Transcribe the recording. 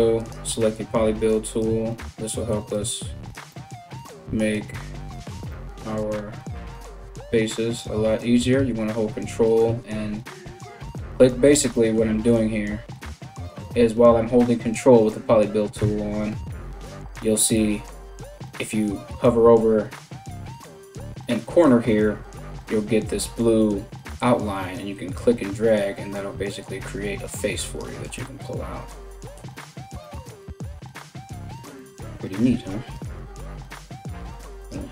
Select the poly build tool. This will help us make our faces a lot easier. You want to hold Control and click. Basically what I'm doing here is while I'm holding Control with the poly build tool on, you'll see if you hover over in the corner here, you'll get this blue outline, and you can click and drag, and that'll basically create a face for you that you can pull out. Pretty neat, huh?